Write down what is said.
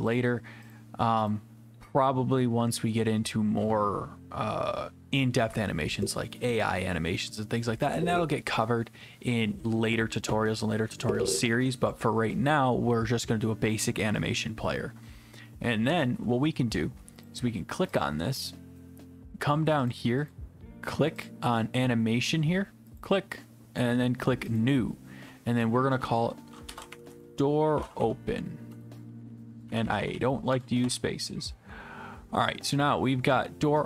later. Probably once we get into more in-depth animations like AI animations and things like that, and that'll get covered in later tutorials and later tutorial series. But for right now, we're just going to do a basic animation player. And then what we can do is we can click on this, come down here, click on animation here, click, and then click new, and then we're going to call it door open. And I don't like to use spaces. All right, so now we've got door